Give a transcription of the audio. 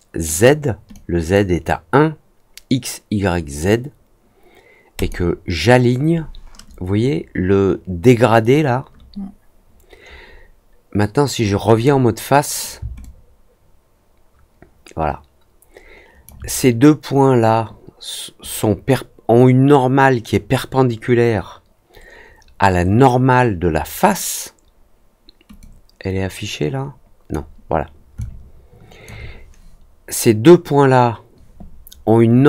Z, le Z est à 1, X, Y, Z, et que j'aligne, vous voyez, le dégradé là. Maintenant, si je reviens en mode face, voilà. Ces deux points là ont une normale qui est perpendiculaire à la normale de la face. Elle est affichée là? Non, voilà. Ces deux points là ont une